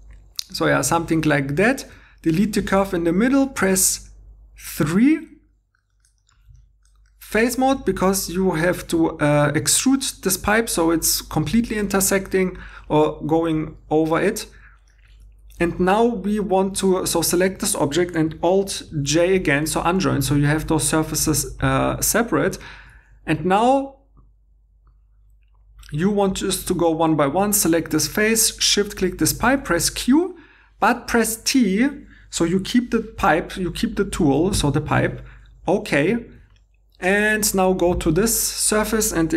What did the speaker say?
So yeah, something like that. Delete the curve in the middle, press 3. Face mode, because you have to extrude this pipe so it's completely intersecting or going over it. And now we want to select this object and Alt J again, so unjoin, so you have those surfaces separate. And now you want just to go one by one, select this face, shift click this pipe, press Q, but press T, so you keep the pipe, you keep the tool, so the pipe, okay. And now go to this surface and